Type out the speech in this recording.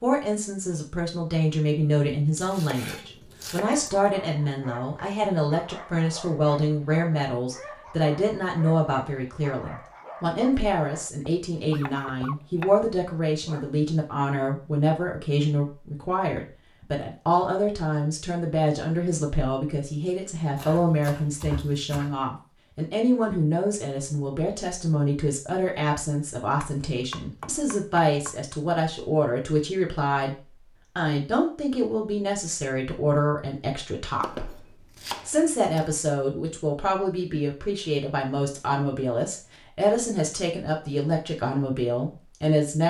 4 instances of personal danger may be noted in his own language. When I started at Menlo, I had an electric furnace for welding rare metals that I did not know about very clearly. While in Paris in 1889, he wore the decoration of the Legion of Honor whenever occasion required, but at all other times turned the badge under his lapel because he hated to have fellow Americans think he was showing off. And anyone who knows Edison will bear testimony to his utter absence of ostentation. This is advice as to what I should order, to which he replied, "I don't think it will be necessary to order an extra top." Since that episode, which will probably be appreciated by most automobilists, Edison has taken up the electric automobile and is now